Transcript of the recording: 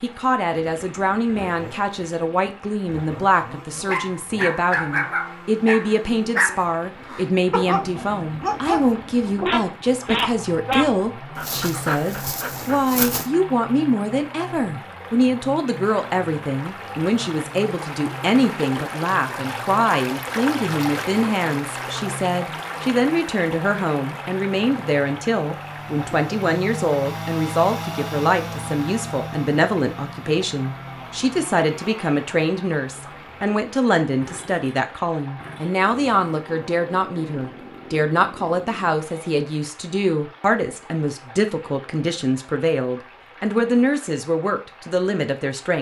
He caught at it as a drowning man catches at a white gleam in the black of the surging sea about him. It may be a painted spar, it may be empty foam. "I won't give you up just because you're ill," she said. "Why, you want me more than ever." When he had told the girl everything, and when she was able to do anything but laugh and cry and cling to him with thin hands, she said. She then returned to her home and remained there until, when 21 years old and resolved to give her life to some useful and benevolent occupation, she decided to become a trained nurse and went to London to study that calling. And now the onlooker dared not meet her, dared not call at the house as he had used to do. Hardest and most difficult conditions prevailed, and where the nurses were worked to the limit of their strength.